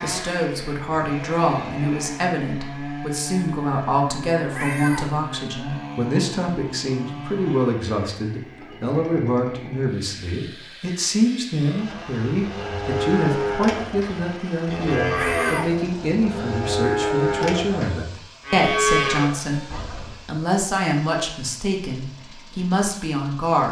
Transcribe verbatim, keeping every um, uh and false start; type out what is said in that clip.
The stoves would hardly draw, and it was evident would soon go out altogether for want of oxygen. When this topic seemed pretty well exhausted, Ella remarked nervously, "It seems then, Harry, that you have quite given up the idea of making any further search for the treasure island." "Yet," said Johnson, "unless I am much mistaken, he must be on guard.